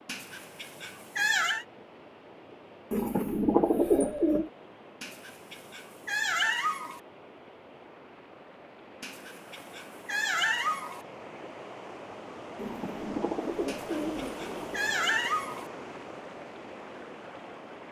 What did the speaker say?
(no speech)